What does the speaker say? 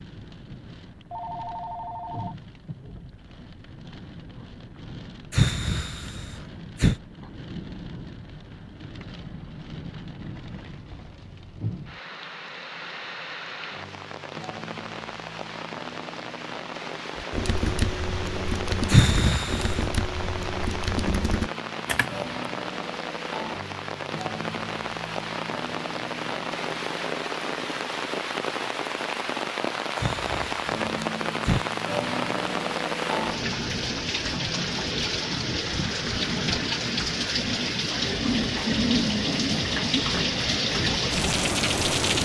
(no speech)